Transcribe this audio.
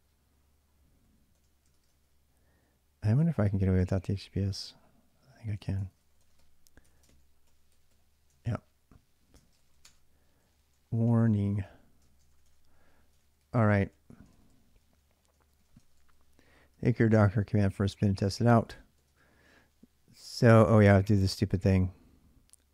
I wonder if I can get away without the XPS. I think I can. Yep. Warning. All right. Take your Docker command for a spin and test it out. So, oh yeah, I do this stupid thing.